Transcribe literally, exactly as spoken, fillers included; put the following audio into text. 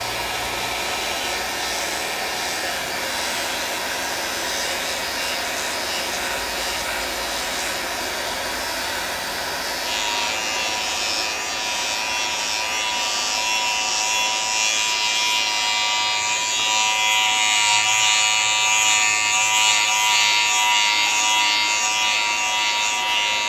(no speech)